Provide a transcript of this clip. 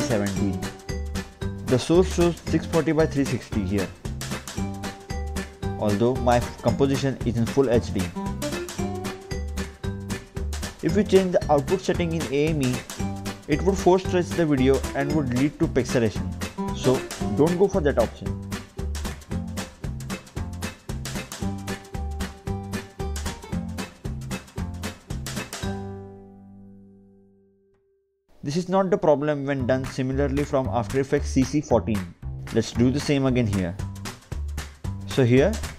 2017. The source shows 640 by 360 here, although my composition is in full HD. If we change the output setting in AME, it would force stretch the video and would lead to pixelation, so don't go for that option. This is not the problem when done similarly from After Effects CC14. Let's do the same again here. So here